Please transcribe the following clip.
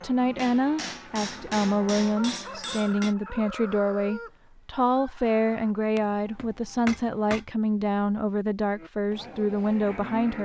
"Tonight, Anna?" asked Elma Williams, standing in the pantry doorway, tall, fair, and gray-eyed, with the sunset light coming down over the dark firs through the window behind her.